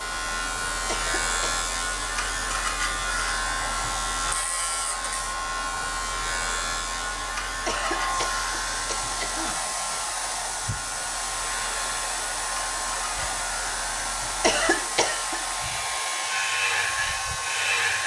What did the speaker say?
(no speech)